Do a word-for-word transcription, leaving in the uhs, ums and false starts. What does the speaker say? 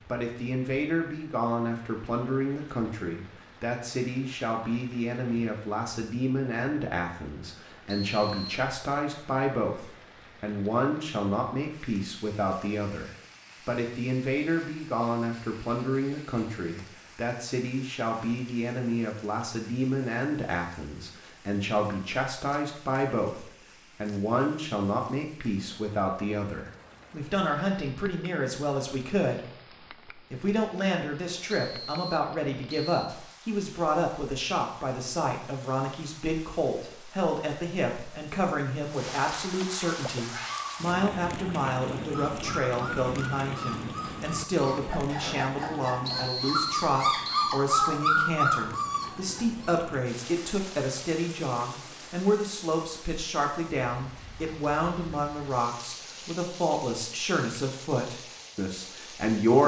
But if the invader be gone after plundering the country, that city shall be the enemy of Lacedaemon and Athens, and shall be chastised by both, and one shall not make peace without the other. But if the invader be gone after plundering the country, that city shall be the enemy of Lacedaemon and Athens, and shall be chastised by both, and one shall not make peace without the other. We've done our hunting pretty near as well as we could. If we don't land her this trip, I'm about ready to give up. He was brought up with a shock by the sight of Roniki's big Colt, held at the hip and covering him with absolute certainty. Mile after mile of the rough trail fell behind him, and still the pony shambled along at a loose trot or a swinging canter. The steep upgrades it took at a steady jog, and where the slopes pitched sharply down, it wound among the rocks with a faultless sureness of foot. And your